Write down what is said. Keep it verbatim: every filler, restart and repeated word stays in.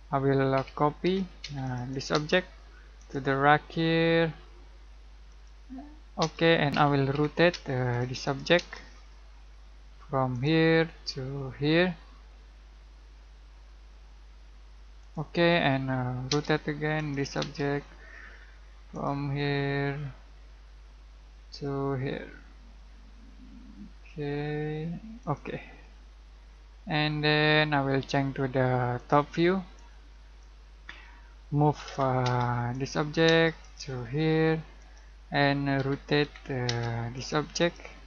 I will uh, copy uh, this object to the rack here. Okay, and I will rotate uh, this object from here to here. Okay, and uh, rotate again this object from here to here. Okay, okay, and then I will change to the top view. Move uh, this object to here and uh, rotate uh, this object